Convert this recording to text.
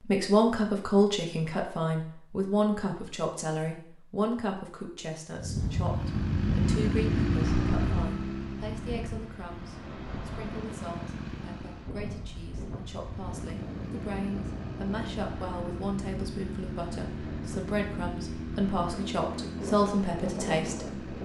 Mix 1 cup of cold chicken cut fine with 1 cup of chopped celery, 1 cup of cooked chestnuts chopped, and 2 green peppers cut fine. Place the eggs on the crumbs, sprinkle with salt, pepper, grated cheese and chopped parsley, the brains, and mash up well with 1 tablespoonful of butter, some breadcrumbs and parsley chopped, salt and pepper to taste.